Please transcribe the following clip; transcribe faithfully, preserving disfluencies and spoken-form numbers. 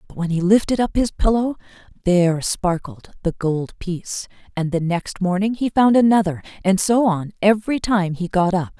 But when he lifted up his pillow, there sparkled the gold piece, and the next morning he found another, and so on every time he got up.